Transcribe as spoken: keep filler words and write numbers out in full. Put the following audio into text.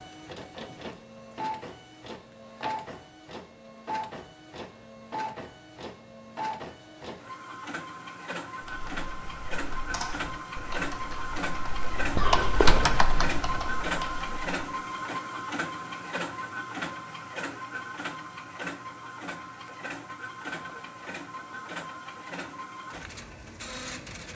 (no speech)